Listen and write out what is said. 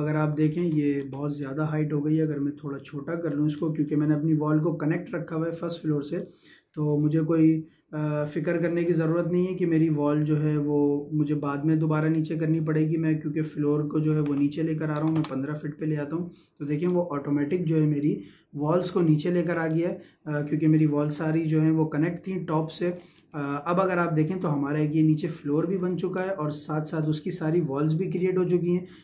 अगर आप देखें ये बहुत ज़्यादा हाइट हो गई है। अगर मैं थोड़ा छोटा कर लूँ इसको, क्योंकि मैंने अपनी वॉल को कनेक्ट रखा हुआ है फर्स्ट फ्लोर से, तो मुझे कोई फ़िक्र करने की ज़रूरत नहीं है कि मेरी वॉल जो है वो मुझे बाद में दोबारा नीचे करनी पड़ेगी। मैं क्योंकि फ़्लोर को जो है वो नीचे लेकर आ रहा हूँ, मैं 15 फीट पे ले आता हूँ, तो देखिए वो ऑटोमेटिक जो है मेरी वॉल्स को नीचे लेकर आ गया है, क्योंकि मेरी वॉल सारी जो है वो कनेक्ट थी टॉप से। अब अगर आप देखें तो हमारा ये नीचे फ्लोर भी बन चुका है और साथ साथ उसकी सारी वॉल्स भी क्रिएट हो चुकी हैं।